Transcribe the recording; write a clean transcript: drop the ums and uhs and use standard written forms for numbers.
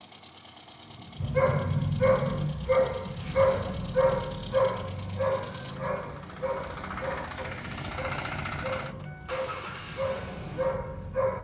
(no speech)